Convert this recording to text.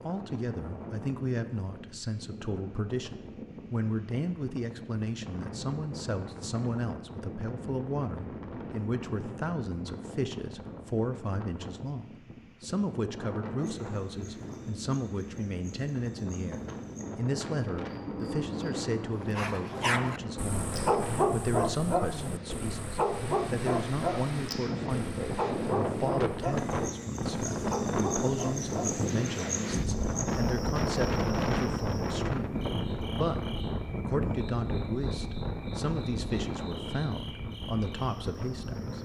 Altogether, I think we have not a sense of total perdition. When we're damned with the explanation that someone soused someone else with a pailful of water, in which were thousands of fishes 4 or 5 inches long, some of which covered roofs of houses, and some of which remained 10 minutes in the air. In this letter, the fishes are said to have been about 4 inches long, but there is some question of the species, that there is not one report of finding or a fall of tadpoles from the sky, the implosions of the conventionalists, and their concept of an overflowing stream. But, according to Dr. Buist, some of these fishes were found on the tops of haystacks.